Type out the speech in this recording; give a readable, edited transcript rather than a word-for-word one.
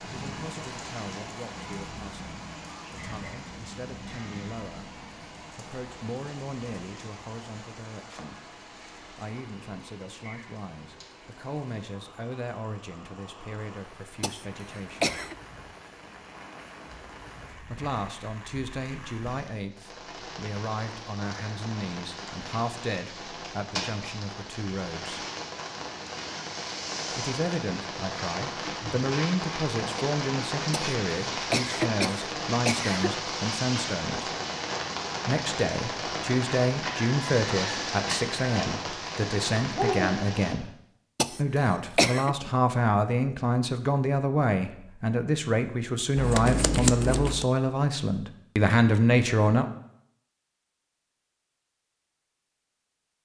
It is impossible to tell what rocks we were passing. The tunnel, instead of tending lower, approached more and more nearly to a horizontal direction. I even fancied a slight rise. The coal measures owe their origin to this period of profuse vegetation. At last, on Tuesday, July 8th, we arrived on our hands and knees and half dead at the junction of the two roads. It is evident, I cried, the marine deposits formed in the second period, these shales, limestones and sandstones. Next day, Tuesday, June 30th, at 6 AM, the descent began again. No doubt, for the last half hour the inclines have gone the other way, and at this rate we shall soon arrive on the level soil of Iceland. Be the hand of nature or not,